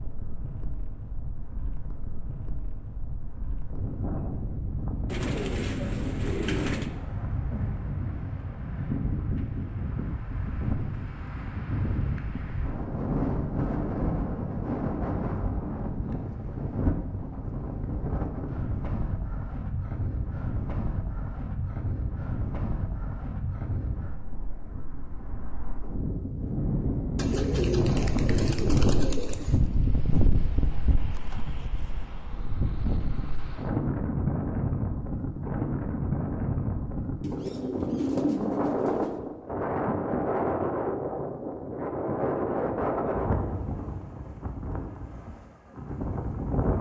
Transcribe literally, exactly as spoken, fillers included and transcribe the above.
(no speech)